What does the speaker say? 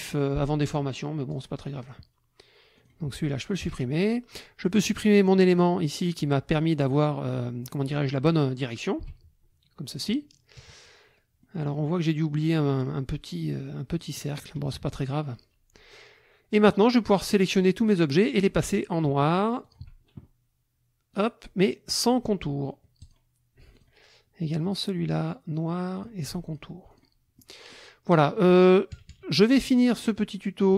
avant déformation, mais bon, c'est pas très grave. Donc celui-là, je peux le supprimer. Je peux supprimer mon élément ici qui m'a permis d'avoir, comment dirais-je, la bonne direction, comme ceci. Alors on voit que j'ai dû oublier un petit cercle, bon, c'est pas très grave. Et maintenant, je vais pouvoir sélectionner tous mes objets et les passer en noir. Hop, mais sans contour. Également celui-là, noir et sans contour. Voilà, je vais finir ce petit tuto